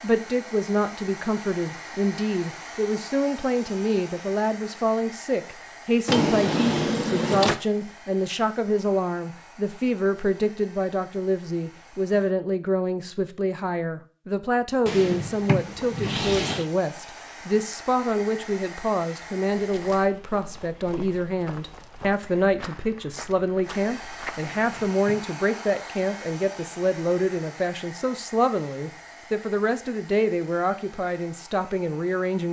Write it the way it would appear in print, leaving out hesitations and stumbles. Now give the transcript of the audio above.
But Dick was not to be comforted; indeed, it was soon plain to me that the lad was falling sick, hastened by heat, exhaustion, and the shock of his alarm. The fever predicted by Dr. Livesey was evidently growing swiftly higher. The plateau being somewhat tilted towards the west, this spot on which we had paused commanded a wide prospect on either hand. Half the night to pitch a slovenly camp, and half the morning to break that camp and get the sled loaded in a fashion so slovenly that for the rest of the day they were occupied in stopping and rearranging